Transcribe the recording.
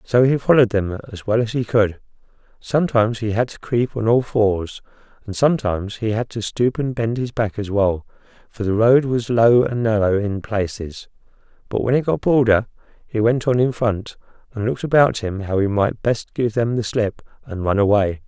so he followed them as well as he could. Sometimes he had to creep on all fours, and sometimes he had to stoop and bend his back as well, for the road was low and narrow in places. But when it got broader, he went on in front, and looked about him how he might best give them the slip and run away.